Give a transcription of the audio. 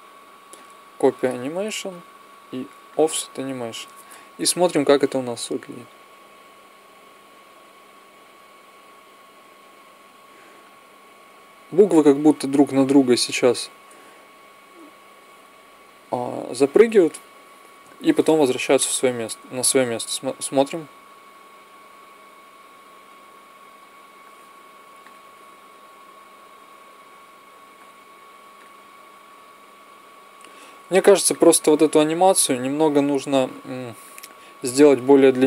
Copy Animation и Offset Animation. И смотрим, как это у нас выглядит. Буквы как будто друг на друга сейчас запрыгивают и потом возвращаются в свое место, на свое место. Смотрим. Мне кажется, просто вот эту анимацию немного нужно сделать более длинной.